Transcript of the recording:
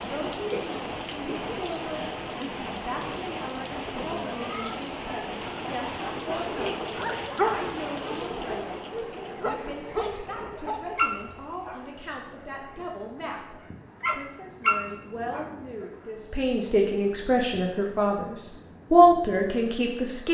You've been sent back to the regiment all on account of that devil Mac. Princess Mary well knew this painstaking expression of her father's. Walter can keep the skin